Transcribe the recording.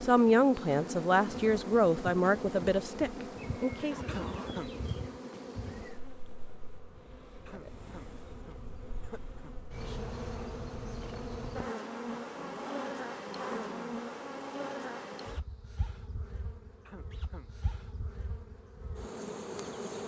Some young plants of last year's growth I mark with a bit of stick, in case.